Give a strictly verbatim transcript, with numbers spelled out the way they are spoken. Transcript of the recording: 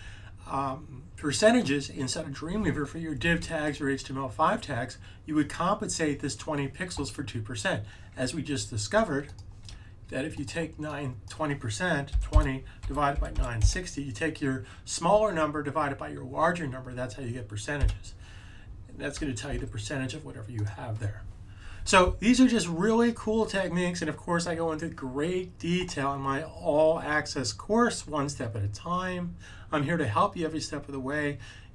um, percentages instead of Dreamweaver for your div tags or H T M L five tags, you would compensate this twenty pixels for two percent. As we just discovered, that if you take nine, twenty percent, twenty divided by nine sixty, you take your smaller number divided by your larger number, that's how you get percentages. And that's going to tell you the percentage of whatever you have there. So these are just really cool techniques, and of course I go into great detail in my all access course, one step at a time. I'm here to help you every step of the way.